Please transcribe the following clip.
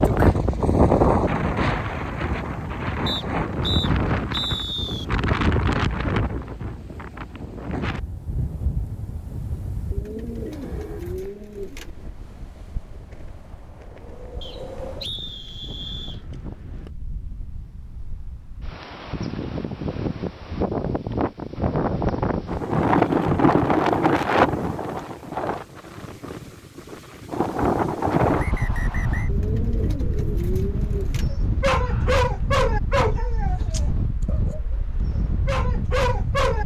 (no speech)